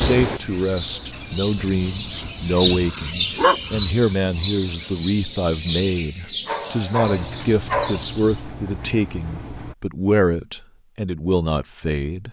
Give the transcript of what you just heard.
safe to rest, no dreams, no waking. And here, man, here's the wreath I've made. 'Tis not a gift that's worth the taking, but wear it, and it will not fade.